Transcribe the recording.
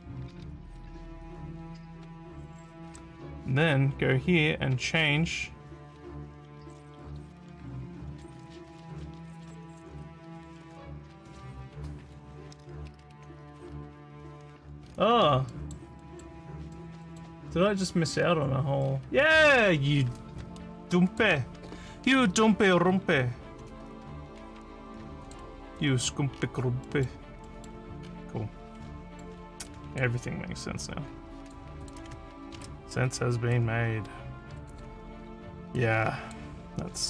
Then go here and change oh, did I just miss out on a whole? Yeah, you dumpe, you dumpe rumpe, you skumpe grumpe. Cool. Everything makes sense now. Sense has been made. Yeah, that's